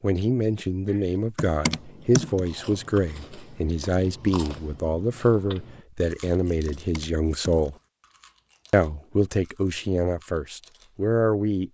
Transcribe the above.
When he mentioned the name of God, his voice was grave, and his eyes beamed with all the fervor that animated his young soul. Now, we'll take Oceania first. Where are we